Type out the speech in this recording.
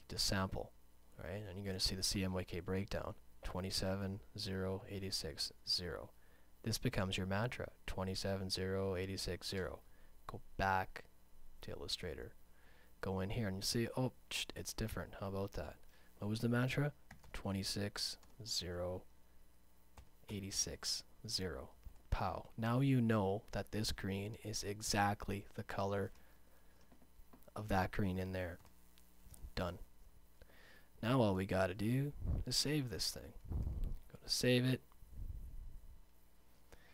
to sample, right? And you're going to see the CMYK breakdown, 27, 0, 86, 0. This becomes your mantra, 27, 0, 86, 0. Go back to Illustrator. Go in here and you see, oh, it's different. How about that? What was the mantra? 26, 0, 86, 0. Pow. Now you know that this green is exactly the color of that green in there. Done. Now all we got to do is save this thing. Go to save it.